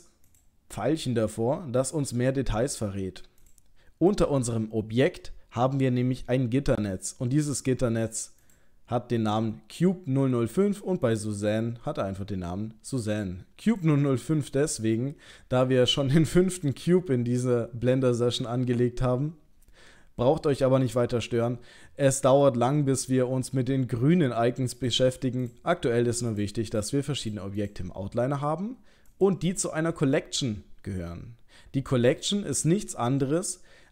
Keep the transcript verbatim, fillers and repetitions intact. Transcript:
Pfeilchen davor, das uns mehr Details verrät. Unter unserem Objekt haben wir nämlich ein Gitternetz und dieses Gitternetz hat den Namen Cube null null fünf und bei Suzanne hat er einfach den Namen Suzanne. Cube null null fünf deswegen, da wir schon den fünften Cube in dieser Blender-Session angelegt haben. Braucht euch aber nicht weiter stören. Es dauert lang, bis wir uns mit den grünen Icons beschäftigen. Aktuell ist nur wichtig, dass wir verschiedene Objekte im Outliner haben und die zu einer Collection gehören. Die Collection ist nichts anderes